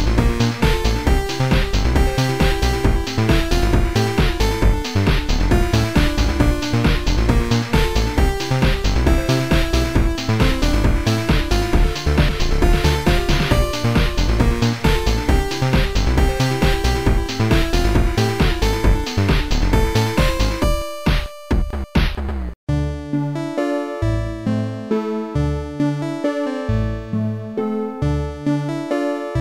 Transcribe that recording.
(no speech)